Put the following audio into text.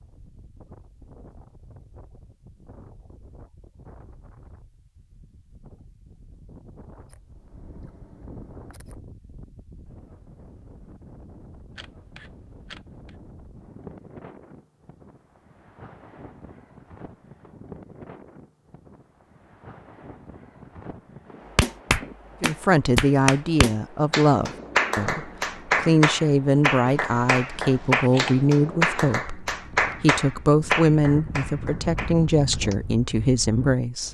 Confronted the idea of love. Clean-shaven, bright-eyed, capable, renewed with hope, he took both women with a protecting gesture into his embrace.